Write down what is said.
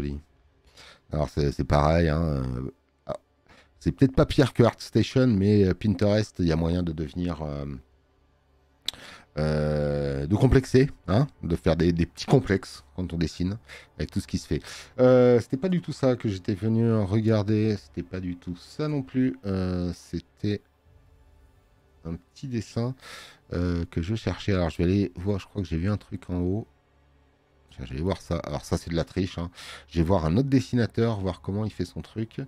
Alors c'est pareil, hein. C'est peut-être pas pire que ArtStation, mais Pinterest, il y a moyen de devenir... de complexer, hein, de faire des petits complexes quand on dessine, avec tout ce qui se fait. C'était pas du tout ça que j'étais venu regarder, c'était pas du tout ça non plus, c'était un petit dessin que je cherchais. Alors je vais aller voir, je crois que j'ai vu un truc en haut. Je vais voir ça. Alors ça c'est de la triche, hein. Je vais voir un autre dessinateur, voir comment il fait son truc.